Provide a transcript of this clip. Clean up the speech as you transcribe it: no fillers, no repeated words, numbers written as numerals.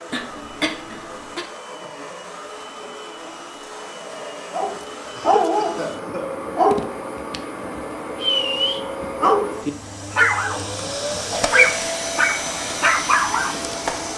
(no speech)